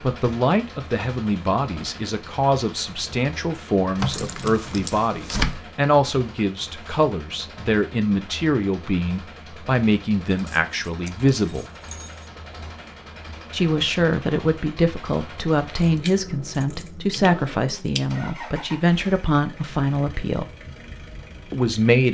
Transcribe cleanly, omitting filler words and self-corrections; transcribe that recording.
But the light of the heavenly bodies is a cause of substantial forms of earthly bodies, and also gives to colors their immaterial being by making them actually visible. She was sure that it would be difficult to obtain his consent to sacrifice the animal, but she ventured upon a final appeal. It was made